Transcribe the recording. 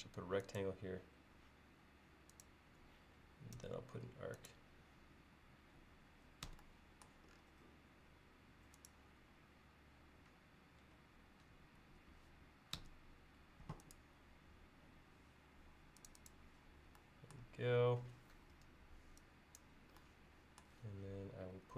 So put a rectangle here, and then I'll put an arc. There we go. And then I will put